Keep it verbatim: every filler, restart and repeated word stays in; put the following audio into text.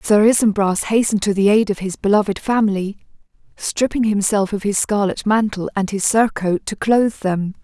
Sir Isumbras hastened to the aid of his beloved family, stripping himself of his scarlet mantle and his surcoat to clothe them.